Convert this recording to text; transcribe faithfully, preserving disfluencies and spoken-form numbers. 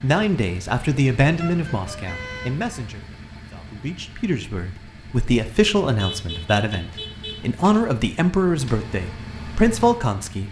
Nine days after the abandonment of Moscow, a messenger reached Petersburg with the official announcement of that event. In honor of the Emperor's birthday, Prince Volkonsky